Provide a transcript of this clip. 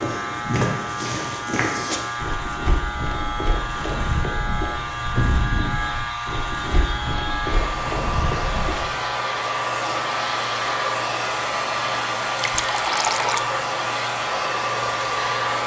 (no speech)